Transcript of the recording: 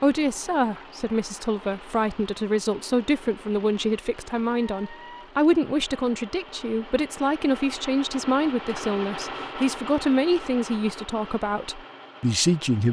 "Oh dear sir," said Mrs. Tulliver, frightened at a result so different from the one she had fixed her mind on. "I wouldn't wish to contradict you, but it's like enough he's changed his mind with this illness. He's forgotten many things he used to talk about." Beseeching him